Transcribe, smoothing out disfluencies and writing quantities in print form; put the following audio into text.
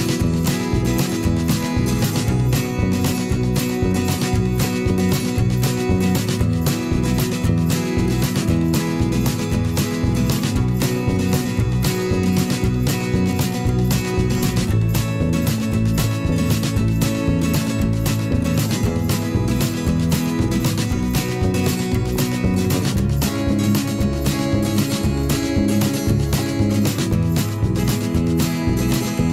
(no speech)